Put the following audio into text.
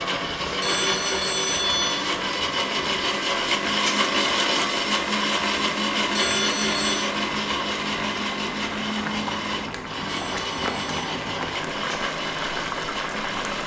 (no speech)